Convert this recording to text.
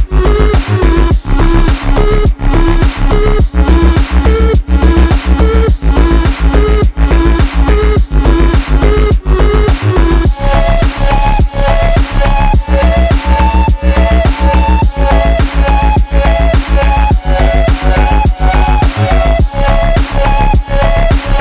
(no speech)